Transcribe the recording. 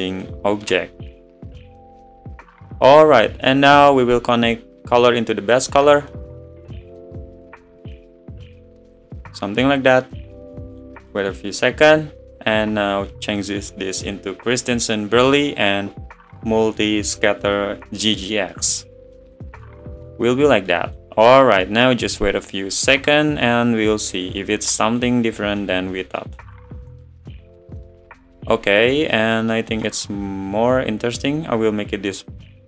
object. Alright, and now we will connect color into the base color. Something like that. Wait a few seconds, and now change this into Christensen Burley and multi-scatter GGX. Will be like that. Alright, now just wait a few seconds and we'll see if it's something different than we thought. Okay, and I think it's more interesting. I will make it this